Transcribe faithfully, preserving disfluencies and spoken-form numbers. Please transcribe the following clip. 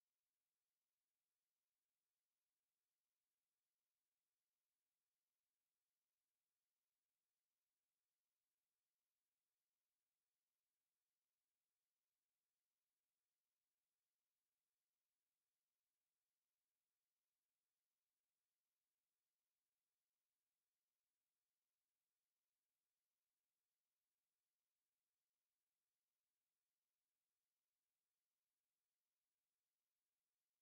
(no speech)